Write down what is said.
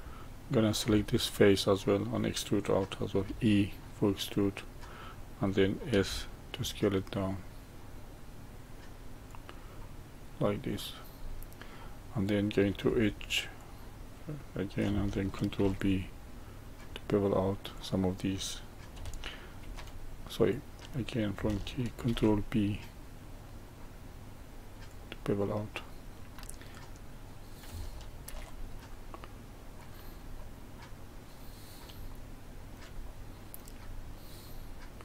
I'm gonna select this face as well on extrude out as well, E for extrude, and then S to scale it down like this, and then going to H again, and then Control B to bevel out some of these. Sorry, again from key Control B to bevel out.